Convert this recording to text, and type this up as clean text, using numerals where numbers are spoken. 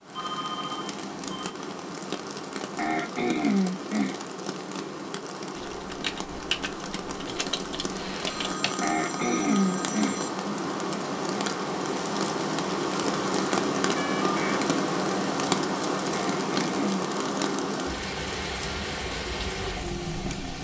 (no speech)